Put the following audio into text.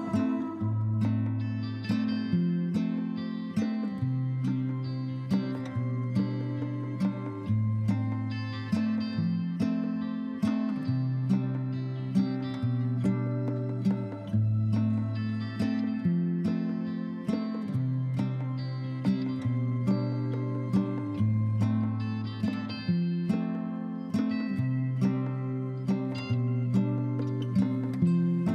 (no speech)